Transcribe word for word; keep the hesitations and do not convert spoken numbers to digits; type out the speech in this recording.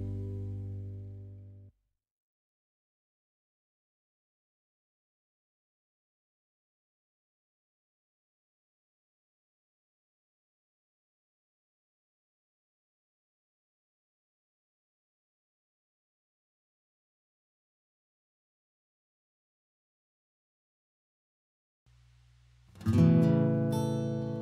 (no speech)